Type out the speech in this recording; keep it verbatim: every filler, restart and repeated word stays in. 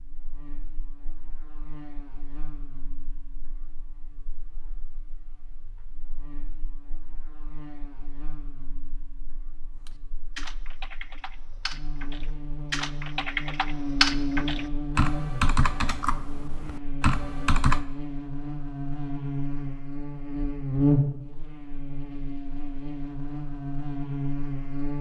(no speech)